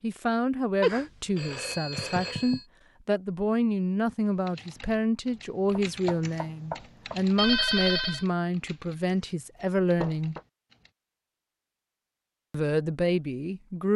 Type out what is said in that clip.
He found, however, to his satisfaction, that the boy knew nothing about his parentage or his real name, and Monks made up his mind to prevent his ever learning. The baby grew